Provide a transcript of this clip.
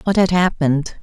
What had happened?